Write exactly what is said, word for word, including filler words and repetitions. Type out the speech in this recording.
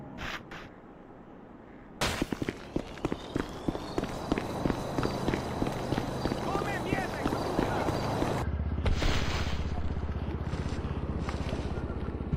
(no speech)